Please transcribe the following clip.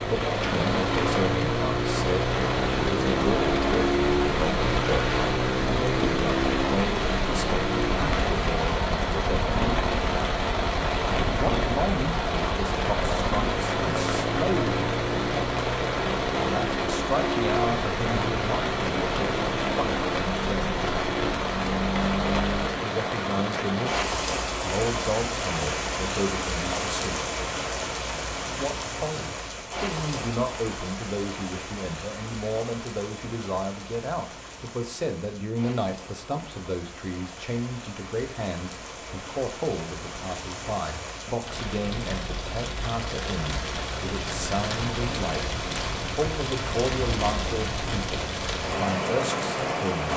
Okay, so set the table with the point stop. After that, not annoying, this clock strikes slowly. At the striking hour, the pendulum might be ready to buckle and turn. He recognized the look, the old dog-tired that David had used to see. What folly! Prisons do not open to those who wish to enter any more than to those who desire to get out. It was said that during the night the stumps of those trees changed into great hands and caught hold of the passers-by. Box again, and the Tadcaster Inn, with its sounds and lights, full of the cordial laughter of people, find Erskine Coleman